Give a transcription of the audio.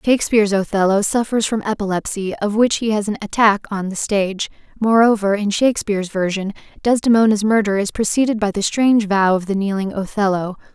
Shakespeare's Othello suffers from epilepsy, of which he has an attack on the stage. Moreover, in Shakespeare's version, Desdemona's murder is preceded by the strange vow of the kneeling Othello.